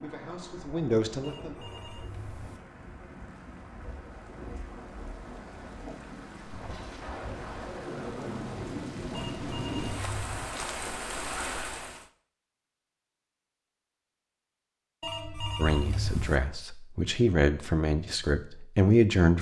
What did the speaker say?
With a house with windows to let them. Rainey's address, which he read from manuscript, and we adjourned